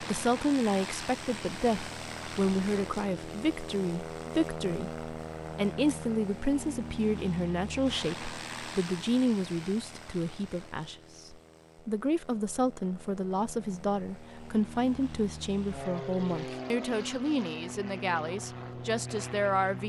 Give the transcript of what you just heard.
The Sultan and I expected but death when we heard a cry of victory, victory, and instantly the princess appeared in her natural shape, but the genie was reduced to a heap of ashes. The grief of the Sultan for the loss of his daughter confined him to his chamber for a whole month. Nuto Cellini is in the galleys, just as there are